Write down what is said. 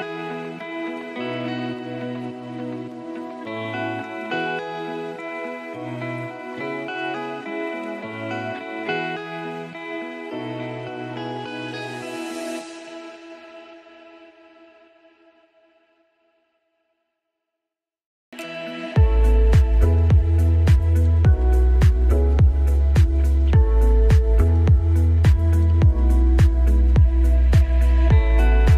(no speech)